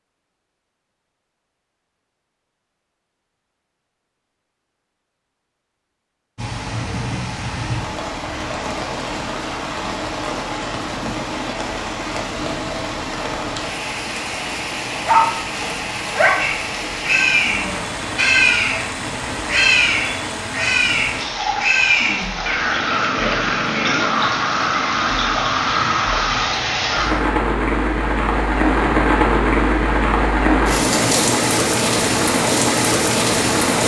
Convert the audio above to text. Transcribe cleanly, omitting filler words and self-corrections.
(no speech)